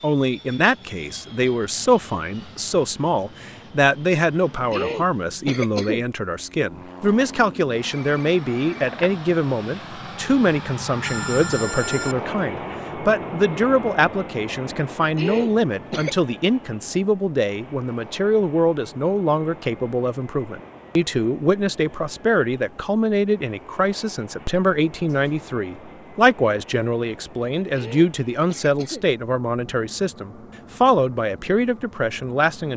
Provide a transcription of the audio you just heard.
Only in that case, they were so fine, so small, that they had no power to harm us, even though they entered our skin. Through miscalculation, there may be, at any given moment, too many consumption goods of a particular kind. But the durable applications can find no limit until the inconceivable day when the material world is no longer capable of improvement. We too witnessed a prosperity that culminated in a crisis in September 1893, likewise generally explained as due to the unsettled state of our monetary system, followed by a period of depression lasting